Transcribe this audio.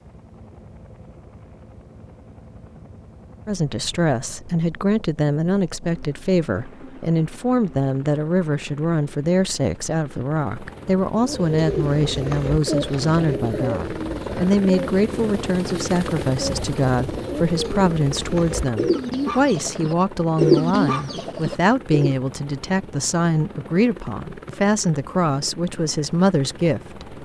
present distress and had granted them an unexpected favor and informed them that a river should run for their sakes out of the rock. They were also in admiration how Moses was honored by God, and they made grateful returns of sacrifices to God for his providence towards them. Twice he walked along the line without being able to detect the sign agreed upon, fastened the cross, which was his mother's gift,